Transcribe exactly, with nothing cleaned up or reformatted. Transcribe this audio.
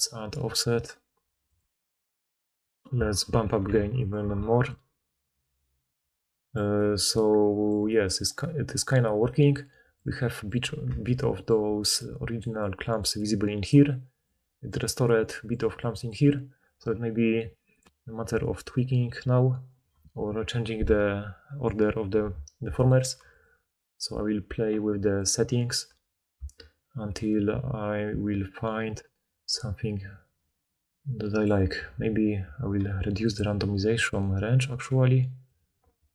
Let's add offset. Let's bump up gain even more. Uh, so yes, it's, it is kind of working. We have a bit, bit of those original clamps visible in here. It restored a bit of clamps in here, so it may be a matter of tweaking now or changing the order of the deformers. So I will play with the settings until I will find something that I like. Maybe I will reduce the randomization range actually.